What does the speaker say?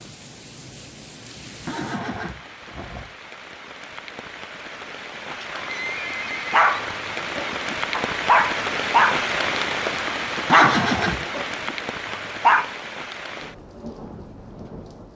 (no speech)